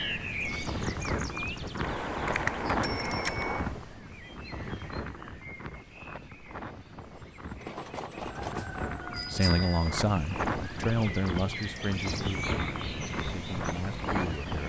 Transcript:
Sailing alongside, trailed their lustrous fringes through the water, taking the last beauty of their